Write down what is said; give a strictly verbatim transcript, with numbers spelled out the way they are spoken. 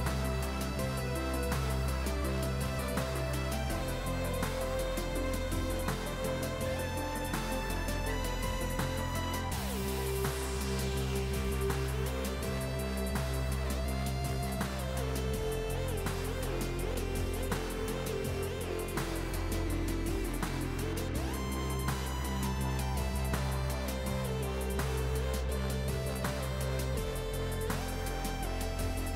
(no speech)